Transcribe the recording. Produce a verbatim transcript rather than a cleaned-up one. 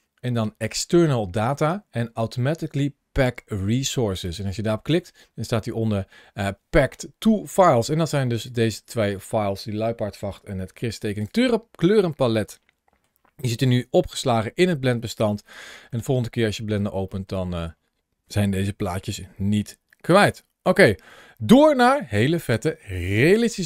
En dan External Data en Automatically Pack Resources. En als je daarop klikt, dan staat hieronder uh, Packed to Files. En dat zijn dus deze twee files, die luipaardvacht en het krittekening kleurenpalet. Die zitten nu opgeslagen in het blendbestand. En de volgende keer als je Blender opent, dan uh, zijn deze plaatjes niet kwijt. Oké, okay. Door naar hele vette realistische